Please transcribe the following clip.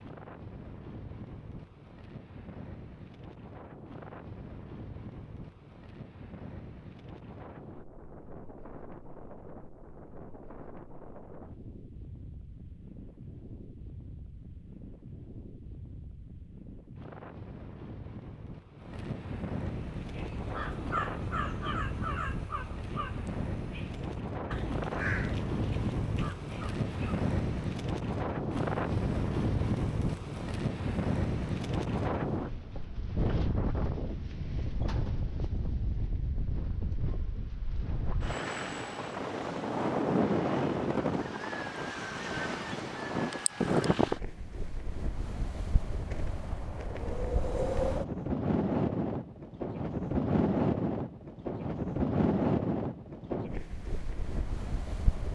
(no speech)